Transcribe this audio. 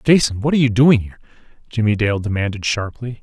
"Jason, what are you doing here?" Jimmie Dale demanded sharply.